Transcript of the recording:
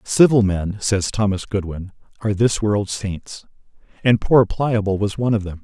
Civil men, says Thomas Goodwin, are this world's saints, and poor Pliable was one of them.